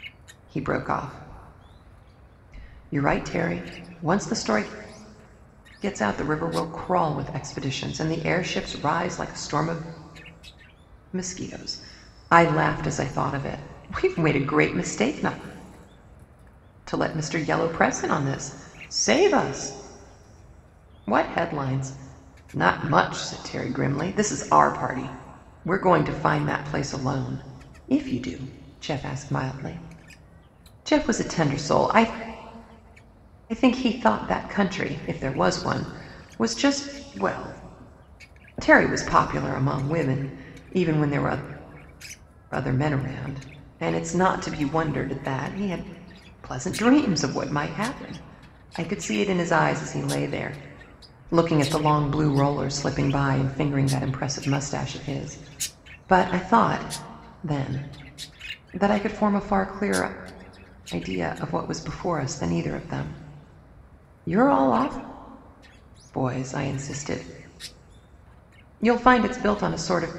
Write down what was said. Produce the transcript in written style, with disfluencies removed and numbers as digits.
He broke off. You're right, Terry. Once the story gets out, the river will crawl with expeditions, and the airships rise like a storm of mosquitoes. I laughed as I thought of it. We've made a great mistake not to let Mr. Yellow Press in on this. Save us! What headlines? Not much, said Terry grimly. This is our party. We're going to find that place alone. If you do, Jeff asked mildly. Jeff was a tender soul. I think he thought that country, if there was one, was just, well, Terry was popular among women, even when there were other men around. And it's not to be wondered at that. He had pleasant dreams of what might happen. I could see it in his eyes as he lay there, looking at the long blue rollers slipping by and fingering that impressive mustache of his. But I thought, then, that I could form a far clearer idea of what was before us than either of them. You're all off, boys, I insisted. You'll find it's built on a sort of